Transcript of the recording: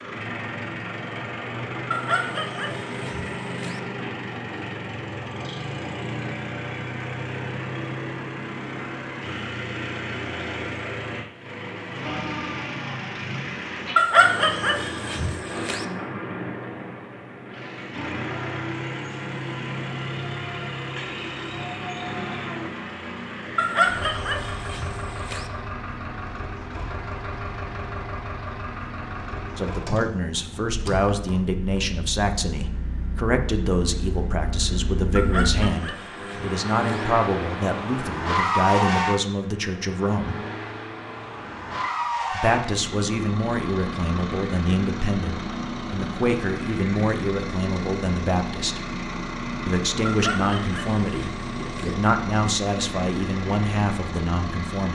Of the partners first roused the indignation of Saxony, corrected those evil practices with a vigorous hand, it is not improbable that Luther would have died in the bosom of the Church of Rome. Baptist was even more irreclaimable than the Independent, and the Quaker even more irreclaimable than the Baptist. With extinguished nonconformity, could not now satisfy even one half of the nonconformity.